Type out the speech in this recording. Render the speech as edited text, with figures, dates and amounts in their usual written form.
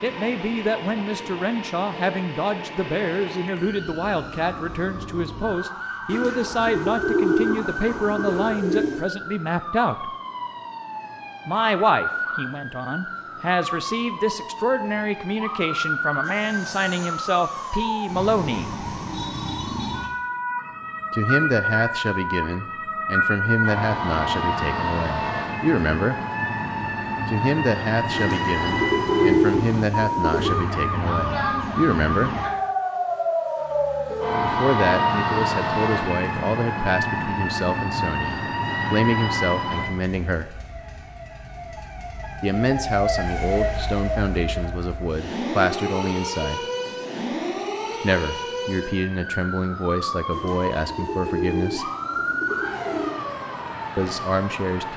It may be that when Mr. Renshaw, having dodged the bears and eluded the wildcat, returns to his post, he will decide not to continue the paper on the lines at present mapped out. "My wife," he went on, "has received this extraordinary communication from a man signing himself P. Maloney. To him that hath shall be given, and from him that hath not shall be taken away." You remember. To him that hath shall be given, and from him that hath not shall be taken away. You remember. Before that, Nicholas had told his wife all that had passed between himself and Sonia, blaming himself and commending her. The immense house on the old stone foundations was of wood, plastered only inside. "Never," he repeated in a trembling voice like a boy asking for forgiveness. Those armchairs